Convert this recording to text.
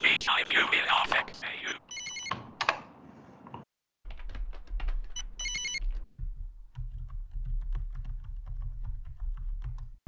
(no speech)